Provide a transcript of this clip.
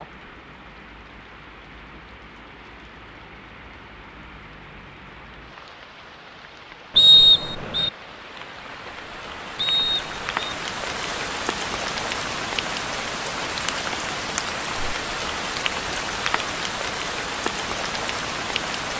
(no speech)